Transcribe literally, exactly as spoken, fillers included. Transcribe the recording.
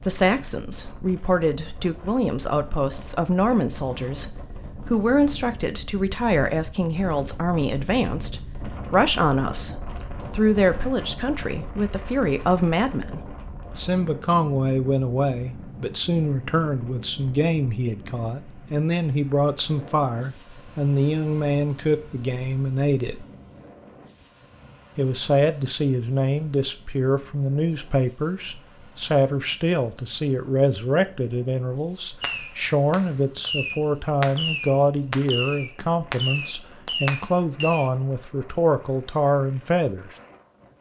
The Saxons reported Duke William's outposts of Norman soldiers, who were instructed to retire as King Harold's army advanced, rush on us through their pillaged country with the fury of madmen. Simba Kongway went away, but soon returned with some game he had caught, and then he brought some fire, and the young man cooked the game and ate it. It was sad to see his name disappear from the newspapers, sadder still to see it resurrected at intervals, shorn of its aforetime gaudy gear of compliments and clothed on with rhetorical tar and feathers.